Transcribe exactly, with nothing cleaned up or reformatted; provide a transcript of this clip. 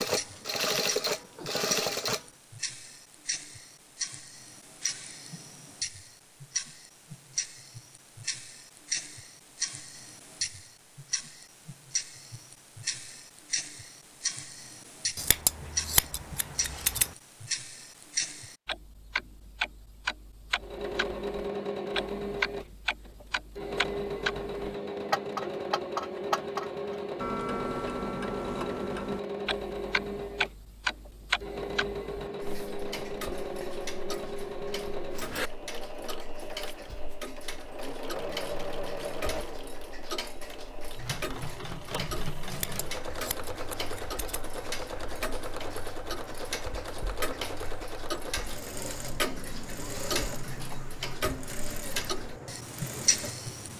(no speech)